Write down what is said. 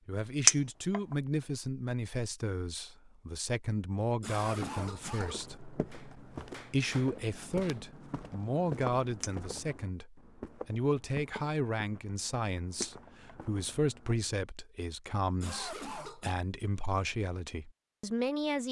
You have issued 2 magnificent manifestos, the second more guarded than the first. Issue a third, more guarded than the second, and you will take high rank in science, whose first precept is calmness and impartiality. As many as